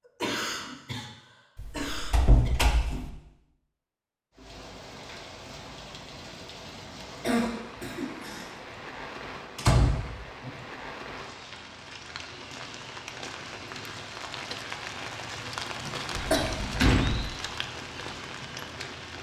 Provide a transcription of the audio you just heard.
(no speech)